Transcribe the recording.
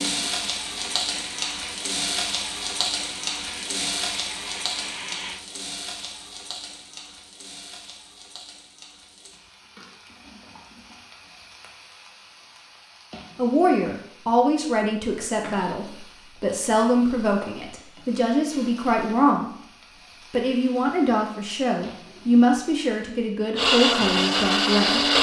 A warrior, always ready to accept battle, but seldom provoking it. The judges will be quite wrong. But if you want a dog for show, you must be sure to get a good full coating of dark red.